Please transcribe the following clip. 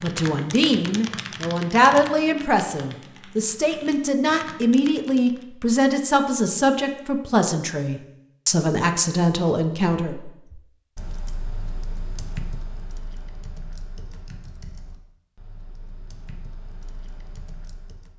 But to Undine, though undoubtedly impressive, the statement did not immediately present itself as a subject for pleasantry of an accidental encounter.